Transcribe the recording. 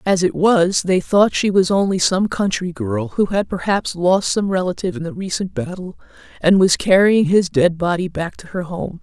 As it was, they thought she was only some country girl who had perhaps lost some relative in the recent battle and was carrying his dead body back to her home.